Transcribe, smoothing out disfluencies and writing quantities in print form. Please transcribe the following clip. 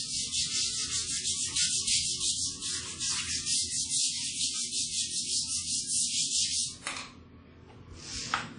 (no speech)